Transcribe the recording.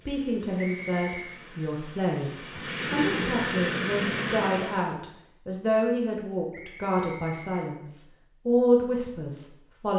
speaking to him, said, "Your slave." From this passage the voices died out as though he had walked guarded by silence. Awed whispers followed